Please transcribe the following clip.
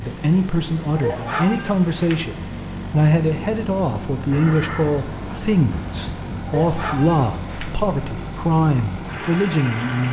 that any person uttered in any conversation, and I had to head it off what the English call things, off love, poverty, crime, religion,